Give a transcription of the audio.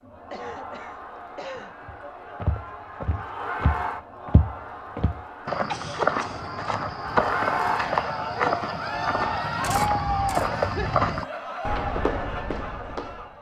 (no speech)